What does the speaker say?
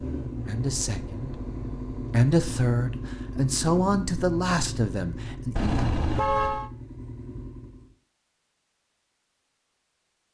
and a second, and a third, and so on to the last of them.